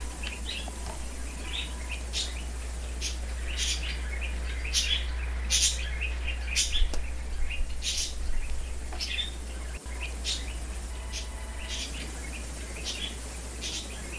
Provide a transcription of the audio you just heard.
(no speech)